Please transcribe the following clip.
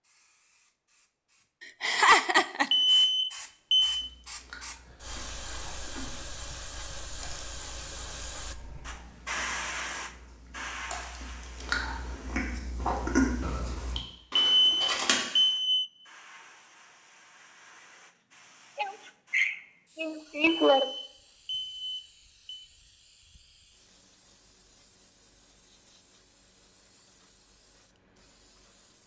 Stifler.